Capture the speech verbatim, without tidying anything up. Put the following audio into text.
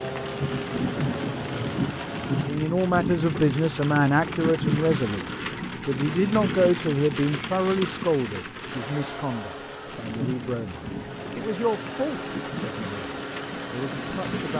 Being in all matters of business a man accurate and resolute, but he did not go till he had been thoroughly scolded for his misconduct by Willie Broman. "It was your fault," said Maria. There was a touch about